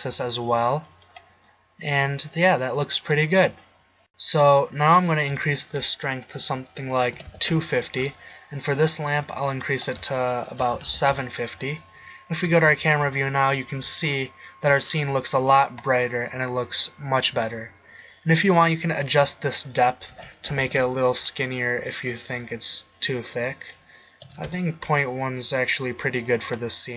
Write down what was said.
as well. And yeah, that looks pretty good. So now I'm going to increase this strength to something like 250, and for this lamp I'll increase it to about 750. If we go to our camera view now, you can see that our scene looks a lot brighter and it looks much better. And if you want, you can adjust this depth to make it a little skinnier if you think it's too thick. I think 0.1 is actually pretty good for this scene.